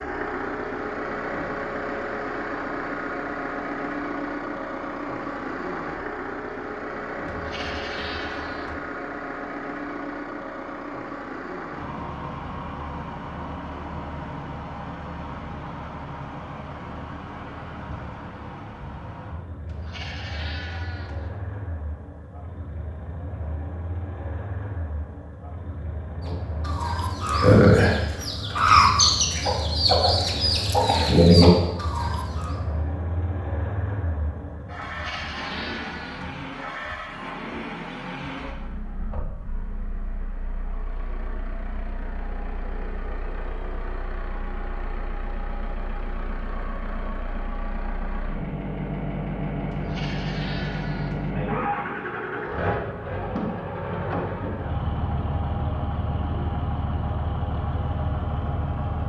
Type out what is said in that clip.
(no speech)